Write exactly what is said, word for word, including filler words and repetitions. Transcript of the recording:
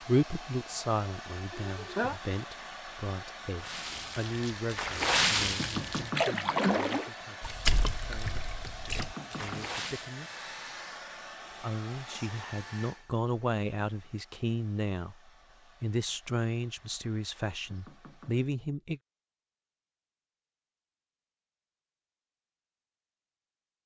Rupert looked silently down at the bent, bright head. A new reverence moved within him for the little touches of famous. There was the bitterness, only she had not gone away out of his ken now, in this strange, mysterious fashion, leaving him ignorant.